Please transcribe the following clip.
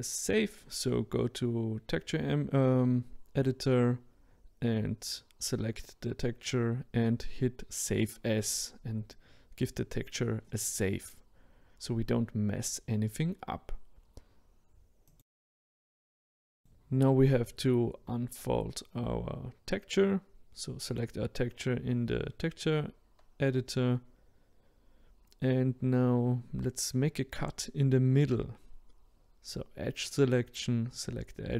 save. So go to texture editor and select the texture and hit save as and give the texture a save so we don't mess anything up. Now we have to unfold our texture. So select our texture in the texture editor. And now let's make a cut in the middle. So edge selection, select the